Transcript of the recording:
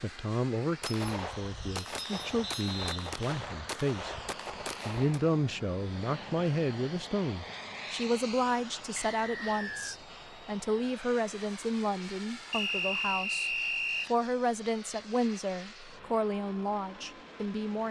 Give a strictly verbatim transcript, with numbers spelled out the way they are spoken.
But Tom overcame the fourth with a choking nearly blackened face. The in-dumb show knocked my head with a stone. She was obliged to set out at once, and to leave her residence in London, Hunkerville House, for her residence at Windsor, Corleone Lodge, can be more